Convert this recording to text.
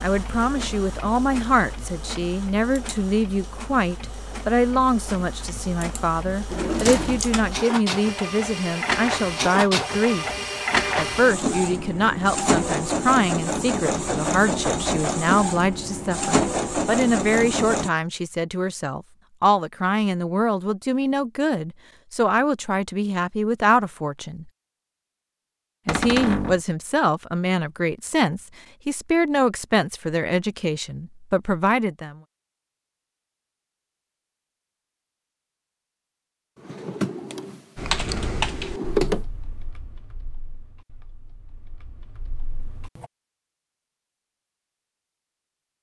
"I would promise you with all my heart," said she, "never to leave you quite, but I long so much to see my father, that if you do not give me leave to visit him, I shall die with grief." At first Beauty could not help sometimes crying in secret for the hardships she was now obliged to suffer, but in a very short time she said to herself, "All the crying in the world will do me no good, so I will try to be happy without a fortune." As he was himself a man of great sense, he spared no expense for their education, but provided them.